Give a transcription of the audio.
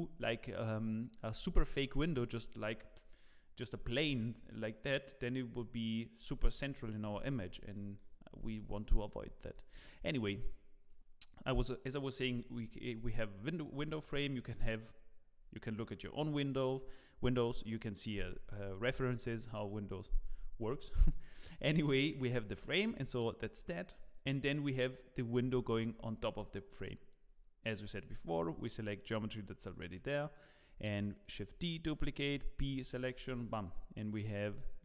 like a super fake window, just a plane like that, then it would be super central in our image, and we want to avoid that. Anyway, as I was saying, we have window frame. You can look at your own windows. You can see references how Windows works. Anyway, we have the frame, and so that's that. And then we have the window going on top of the frame. As we said before, we select geometry that's already there, and Shift D, duplicate, P selection, bam, and we have